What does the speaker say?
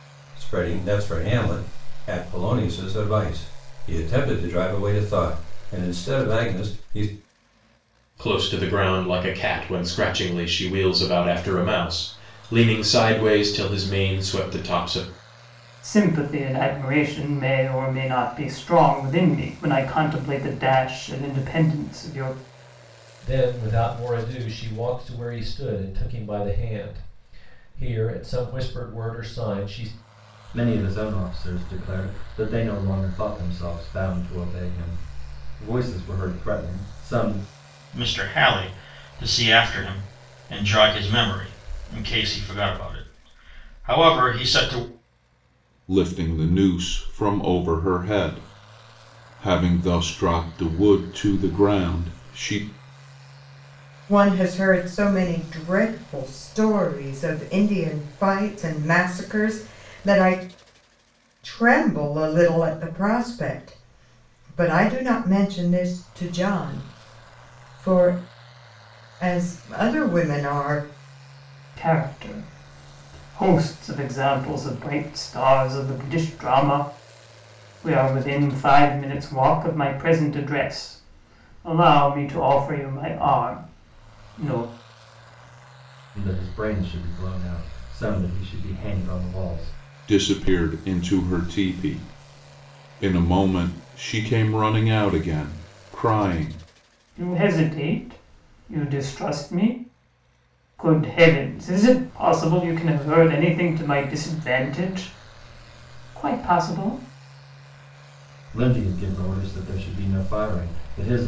spreading nets for Hamlet at Polonius' advice. He attempted to drive away the thought, and instead of Agnes, he... Close to the ground like a cat when scratchingly she wheels about after a mouse, leaning sideways till his mane swept the tops of... Sympathy and admiration may or may not be strong within me when I contemplate the dash and independence of your... Then, without more ado, she walked to where he stood and took him by the hand. Here, at some whispered word or sign, she... Many of his own officers declared that they no longer thought themselves bound to obey him. Voices were heard threatening, some... Mr. Halley to see after him and jog his memory, in case he forgot about it. However, he set to... lifting the noose from over her head. Having thus dropped the wood to the ground, she... One has heard so many dreadful stories of Indian fights and massacres that I tremble a little at the prospect. But I do not mention this to John, for, as other women are, character, hosts of examples of bright stars of the British drama. We are within 5 minutes' walk of my present address. Allow me to offer you my arm. No. That his brains should be blown out, so that he should be hanged on the walls. Disappeared into her teepee. In a moment, she came running out again, crying. You hesitate? You distrust me? Good heavens, is it possible you can have heard anything to my disadvantage? Quite possible. Lindy had given orders that there should be no firing, that his